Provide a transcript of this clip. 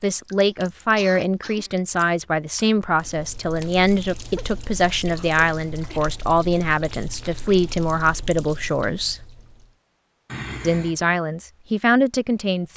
this lake of fire increased in size by the same process till in the end it took possession of the island and forced all the inhabitants to flee to more hospitable shores. In these islands, he found it to contain